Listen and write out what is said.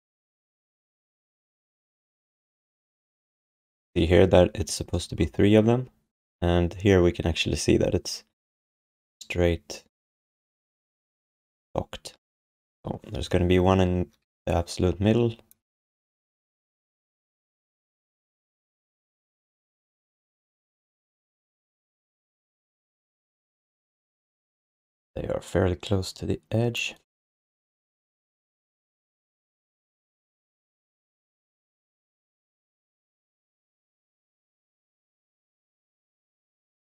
See here that it's supposed to be 3 of them, and here we can actually see that it's straight locked. So there's going to be one in the absolute middle. They are fairly close to the edge.